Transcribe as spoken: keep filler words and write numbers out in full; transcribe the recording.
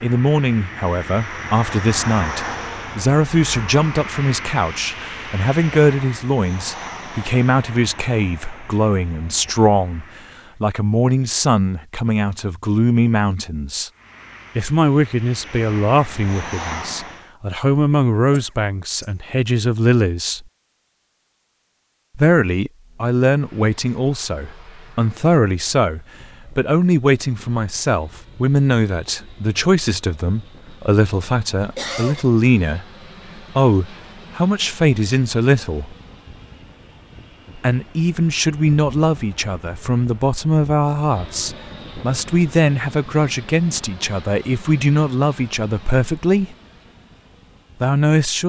In the morning, however, after this night, Zarathustra jumped up from his couch, and having girded his loins, he came out of his cave, glowing and strong, like a morning sun coming out of gloomy mountains. If my wickedness be a laughing wickedness, at home among rosebanks and hedges of lilies. Verily, I learn waiting also, and thoroughly so, but only waiting for myself. Women know that, the choicest of them, a little fatter, a little leaner. Oh, how much fate is in so little! And even should we not love each other from the bottom of our hearts, must we then have a grudge against each other if we do not love each other perfectly? Thou knowest surely